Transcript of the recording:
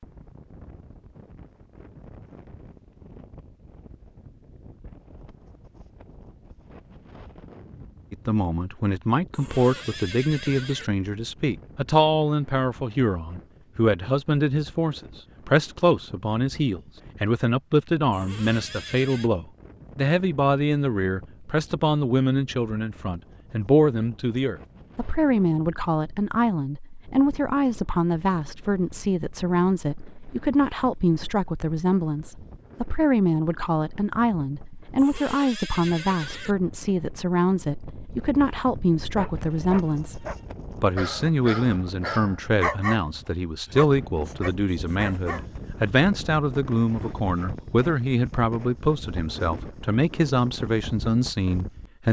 The moment when it might comport with the dignity of the stranger to speak. A tall and powerful Huron, who had husbanded his forces, pressed close upon his heels, and with an uplifted arm menaced a fatal blow. The heavy body in the rear pressed upon the women and children in front, and bore them to the earth. A prairie man would call it an island, and with your eyes upon the vast verdant sea that surrounds it, you could not help being struck with the resemblance. A prairie man would call it an island, and with your eyes upon the vast verdant sea that surrounds it, you could not help being struck with the resemblance. But whose sinewy limbs and firm tread announced that he was still equal to the duties of manhood, advanced out of the gloom of a corner, whither he had probably posted himself to make his observations unseen, and